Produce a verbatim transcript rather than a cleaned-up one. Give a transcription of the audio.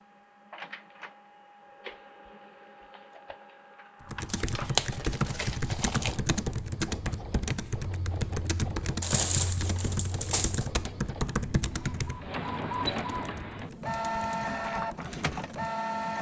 (no speech)